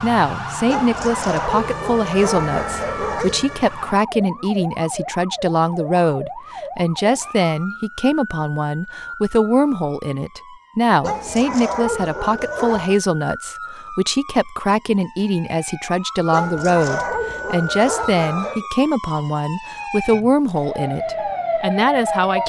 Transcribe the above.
Now, St. Nicholas had a pocket full of hazelnuts, which he kept cracking and eating as he trudged along the road, and just then he came upon one with a wormhole in it. Now, St. Nicholas had a pocket full of hazelnuts, which he kept cracking and eating as he trudged along the road, and just then he came upon one with a wormhole in it. And that is how I